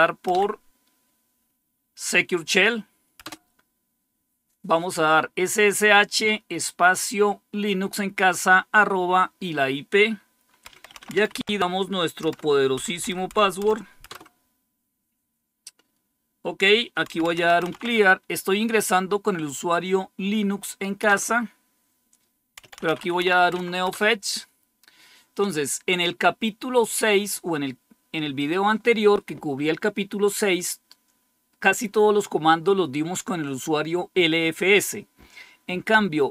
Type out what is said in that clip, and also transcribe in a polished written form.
por Secure Shell. Vamos a dar ssh espacio Linux en casa @ y la IP. Y aquí damos nuestro poderosísimo password. Ok, aquí voy a dar un clear. Estoy ingresando con el usuario Linux en casa. Pero aquí voy a dar un neofetch. Entonces, en el capítulo 6 o en el video anterior que cubría el capítulo 6, casi todos los comandos los dimos con el usuario LFS. En cambio,